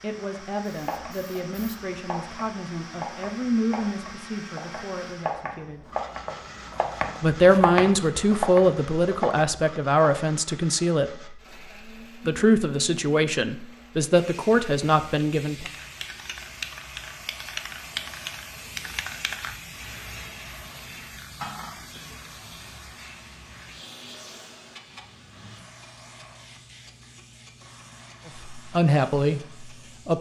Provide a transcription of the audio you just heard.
It was evident that the administration was cognizant of every move in this procedure before it was executed. But their minds were too full of the political aspect of our offense to conceal it. The truth of the situation is that the court has not been given unhappily